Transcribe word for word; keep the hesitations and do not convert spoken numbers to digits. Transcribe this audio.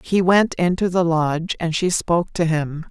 He went into the lodge, and she spoke to him.